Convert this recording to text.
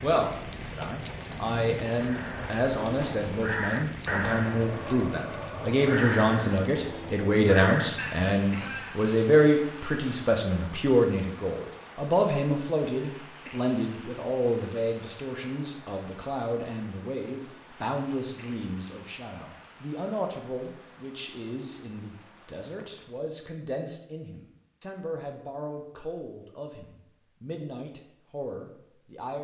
Well, I am as honest as most men, and time will prove that. I gave Mr. Johns the nugget. It weighed an ounce, and was a very pretty specimen of pure native gold. Above him floated, blended with all the vague distortions of the cloud and the wave, boundless dreams of shadow. The unutterable which is in the desert was condensed in him. September had borrowed cold of him. Midnight horror, the